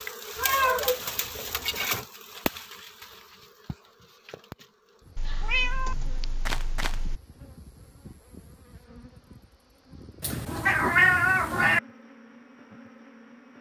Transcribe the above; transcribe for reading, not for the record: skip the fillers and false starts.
(no speech)